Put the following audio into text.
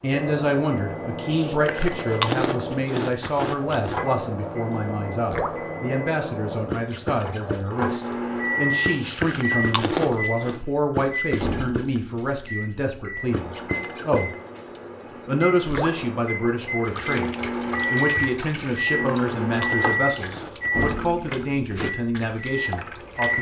And as I wondered, a keen, bright picture of the hapless maid as I saw her last blossomed before my mind's eye, the ambassadors on either side holding her wrist, and she shrinking from them in horror while her poor white face turned to me for rescue and desperate pleading. Oh. A notice was issued by the British Board of Trade, in which the attention of ship owners and masters of vessels was called to the dangers attending navigation off the